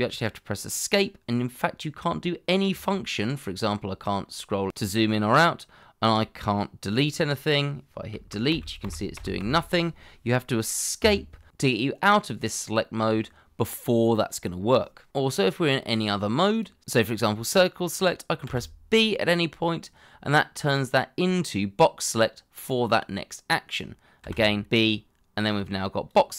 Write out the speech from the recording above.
You actually have to press escape, and in fact you can't do any function. For example, I can't scroll to zoom in or out, and I can't delete anything. If I hit delete, you can see it's doing nothing. You have to escape to get you out of this select mode before that's going to work. Also, if we're in any other mode, so for example circle select, I can press B at any point, and that turns that into box select for that next action. Again, B, and then we've now got box